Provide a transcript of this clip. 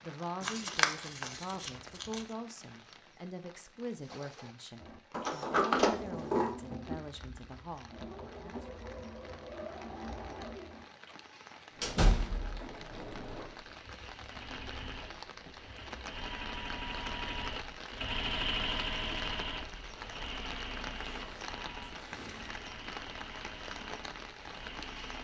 The vases, basins, and goblets were gold also, and of exquisite workmanship, while all the other ornaments and embellishments of the hall were as